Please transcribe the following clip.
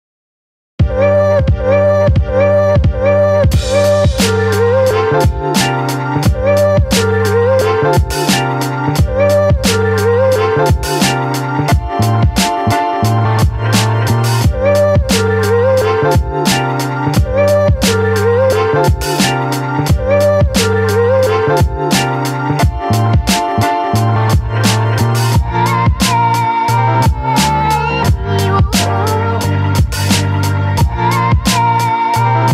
(no speech)